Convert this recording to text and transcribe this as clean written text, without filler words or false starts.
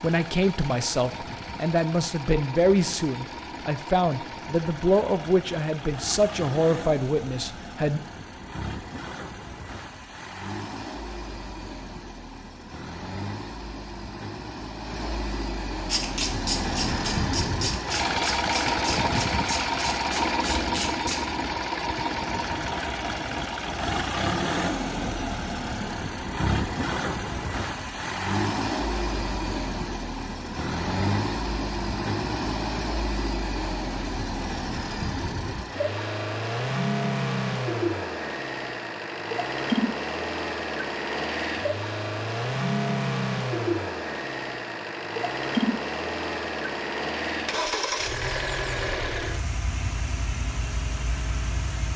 When I came to myself, and that must have been very soon, I found that the blow of which I had been such a horrified witness had